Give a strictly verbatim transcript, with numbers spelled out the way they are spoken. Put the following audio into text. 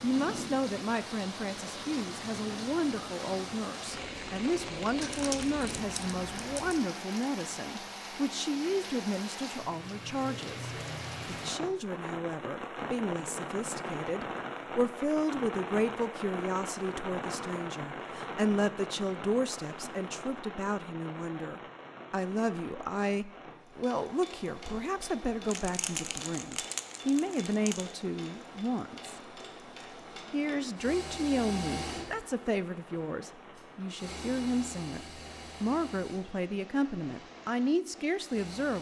You must know that my friend Frances Hughes has a wonderful old nurse, and this wonderful old nurse has the most wonderful medicine, which she used to administer to all her charges. The children, however, being less sophisticated, were filled with a grateful curiosity toward the stranger, and left the chill doorsteps and trooped about him in wonder. I love you, I... Well, look here, perhaps I'd better go back and get the ring. He may have been able to once. Here's Drink to Me Only. That's a favorite of yours. You should hear him sing it. Margaret will play the accompaniment. I need scarcely observe